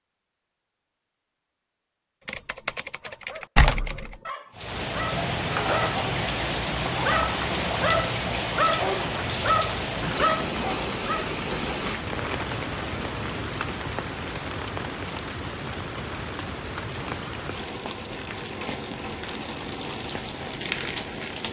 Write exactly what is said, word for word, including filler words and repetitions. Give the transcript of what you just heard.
(no speech)